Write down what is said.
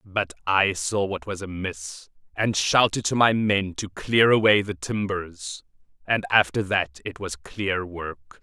But I saw what was amiss, and shouted to my men to clear away the timbers, and after that it was clear work.